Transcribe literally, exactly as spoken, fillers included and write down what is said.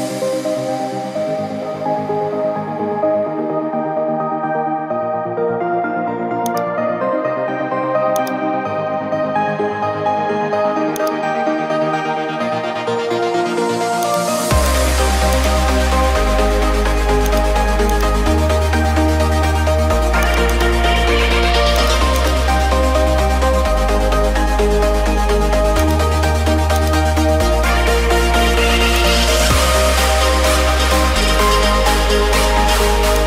(no speech)